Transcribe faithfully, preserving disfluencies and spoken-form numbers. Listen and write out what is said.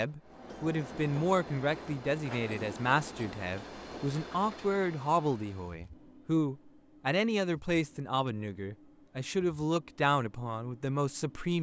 would have been more correctly designated as Master Tev, was an awkward hobbledehoy, who, at any other place than Ahmednugger, I should have looked down upon with the most supreme